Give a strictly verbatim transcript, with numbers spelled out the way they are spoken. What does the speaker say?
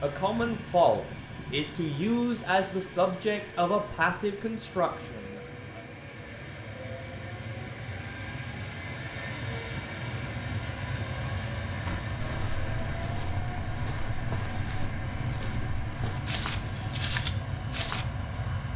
A common fault is to use as the subject of a passive construction.